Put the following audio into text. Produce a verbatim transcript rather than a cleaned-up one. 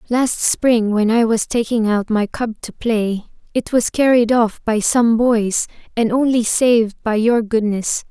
Last spring when I was taking out my cub to play, it was carried off by some boys and only saved by your goodness.